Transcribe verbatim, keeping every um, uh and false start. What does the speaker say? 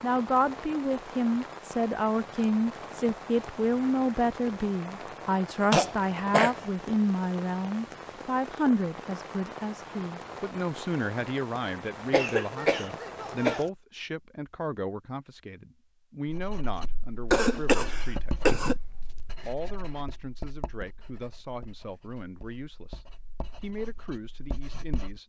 "Now God be with him," said our king, "Sith it will no better be. I trust I have within my realm Five hundred as good as he." But no sooner had he arrived at Rio de la Hacha than both ship and cargo were confiscated, we know not under what frivolous pretext. All the remonstrances of Drake, who thus saw himself ruined, were useless. He made a cruise to the East Indies